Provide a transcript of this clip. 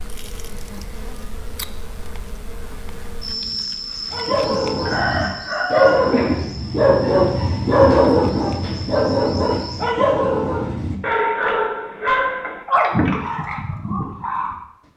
(no speech)